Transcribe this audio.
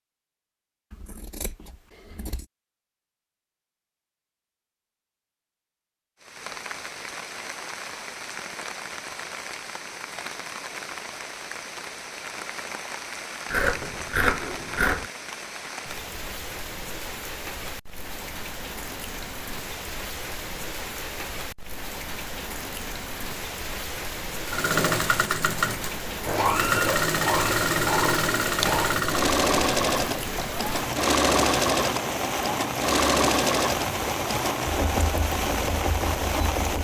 (no speech)